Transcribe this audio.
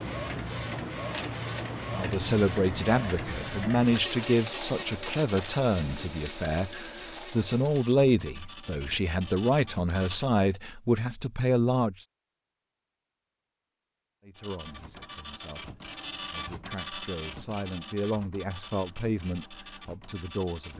The celebrated advocate had managed to give such a clever turn to the affair that an old lady, though she had the right on her side, would have to pay a large... Later on, he said to himself, as the tracks drove silently along the asphalt pavement up to the doors of the